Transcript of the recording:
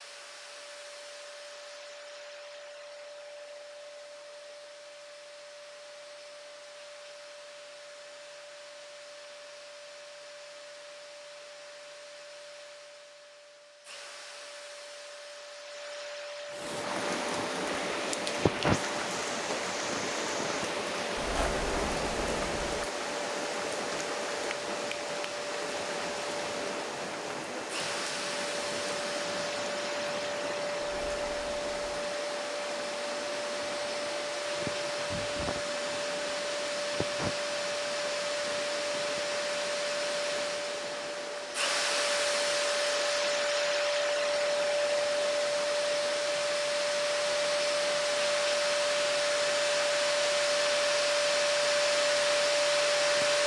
(no speech)